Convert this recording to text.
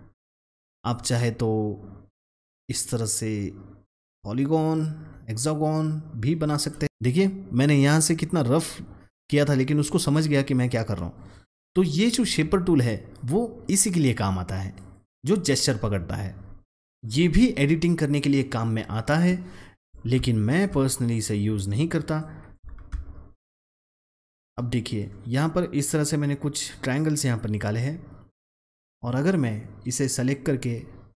आप चाहे तो इस तरह से पॉलीगॉन, हेक्सागोन भी बना सकते हैं। देखिए मैंने यहाँ से कितना रफ किया था, लेकिन उसको समझ गया कि मैं क्या कर रहा हूँ। तो ये जो शेपर टूल है वो इसी के लिए काम आता है, जो जेस्चर पकड़ता है। ये भी एडिटिंग करने के लिए काम में आता है, लेकिन मैं पर्सनली इसे यूज़ नहीं करता। अब देखिए यहाँ पर इस तरह से मैंने कुछ ट्रायंगल्स यहाँ पर निकाले हैं, और अगर मैं इसे सेलेक्ट करके